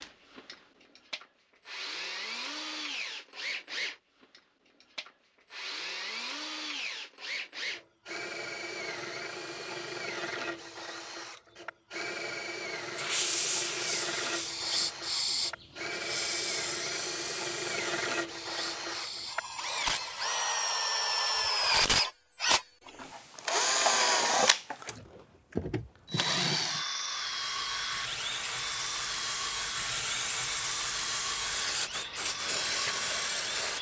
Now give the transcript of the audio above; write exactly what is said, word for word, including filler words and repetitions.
(no speech)